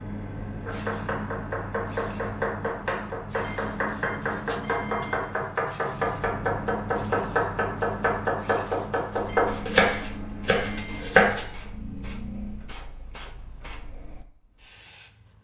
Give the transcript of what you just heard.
(no speech)